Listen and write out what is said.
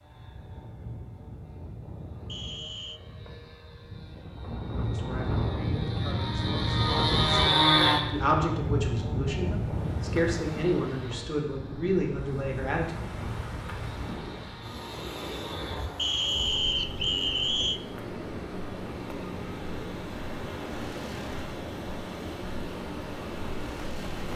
The object of which was Lucia, scarcely anyone understood what really underlay her attitude.